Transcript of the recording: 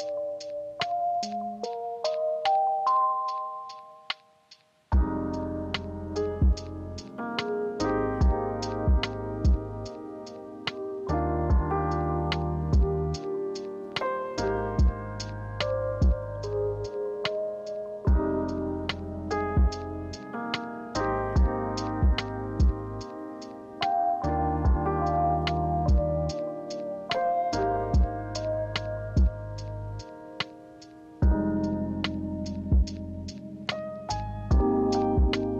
(no speech)